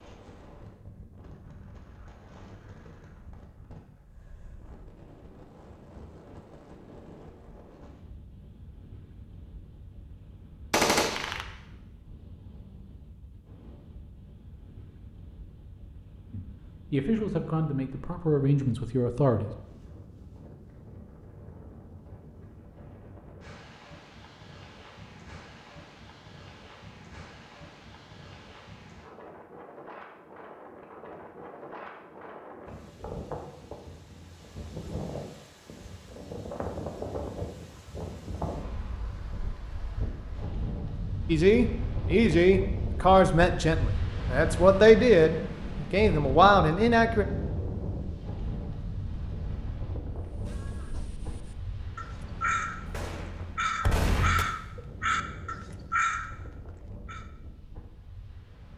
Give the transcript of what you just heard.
The officials have gone to make the proper arrangements with your authorities. Easy, easy. Cars met gently. That's what they did. Gave them a wild and inaccurate...